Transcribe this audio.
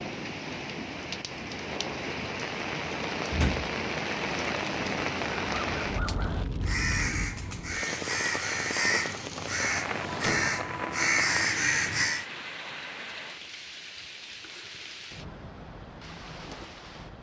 (no speech)